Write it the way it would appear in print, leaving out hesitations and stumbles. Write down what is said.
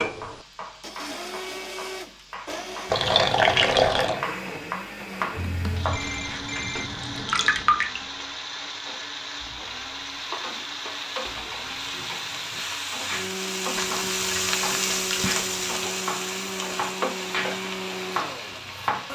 (no speech)